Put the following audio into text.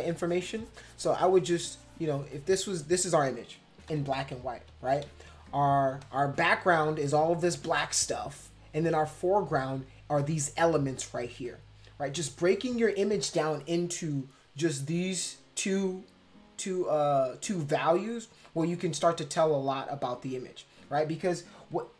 information. So I would just, you know, if this is our image in black and white, right? Our background is all of this black stuff, and then our foreground are these elements right here, right? Just breaking your image down into just these two values, where you can start to tell a lot about the image, right? Because